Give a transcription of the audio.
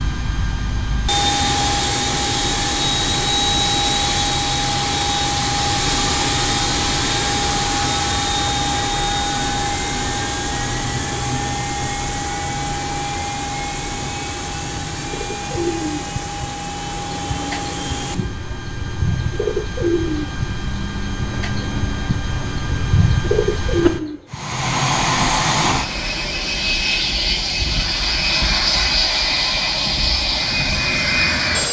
(no speech)